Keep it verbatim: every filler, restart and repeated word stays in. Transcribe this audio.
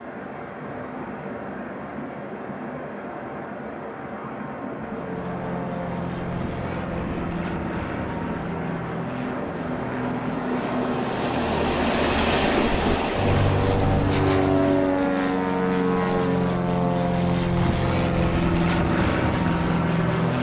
(no speech)